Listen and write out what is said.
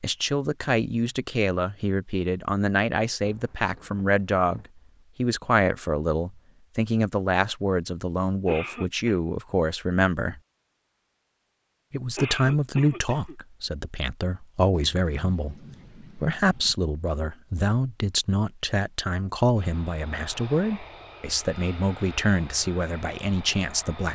"As Chilva Kite used Akela," he repeated, "on the night I saved the pack from Red Dog." He was quiet for a little, thinking of the last words of the Lone Wolf, which you, of course, remember. "It was the time of the new talk," said the Panther, always very humble. "Perhaps, little brother, thou didst not that time call him by a master word?" That made Mowgli turn to see whether by any chance the black